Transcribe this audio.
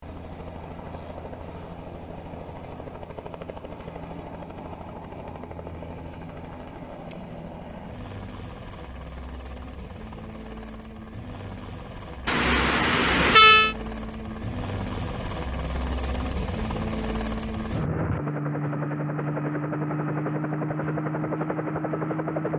(no speech)